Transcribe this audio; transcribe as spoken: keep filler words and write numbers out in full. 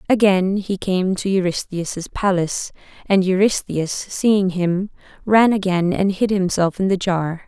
Again he came to Eurystheus' palace, and Eurystheus, seeing him, ran again and hid himself in the jar.